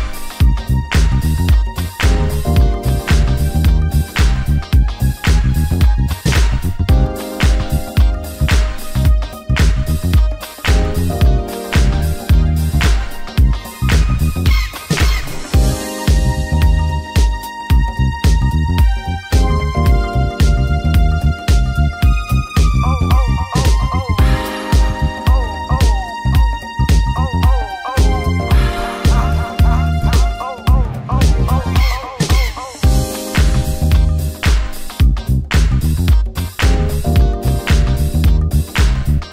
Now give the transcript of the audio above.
(no speech)